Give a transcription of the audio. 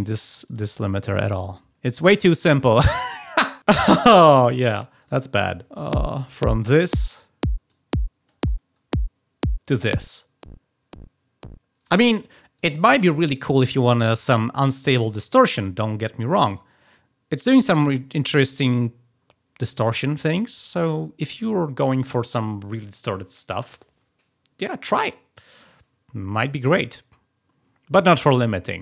this limiter at all. It's way too simple. Oh, yeah, that's bad. From this to this. I mean, it might be really cool if you want some unstable distortion, don't get me wrong. It's doing some interesting distortion things, so if you're going for some really distorted stuff, yeah, try it. Might be great, but not for limiting.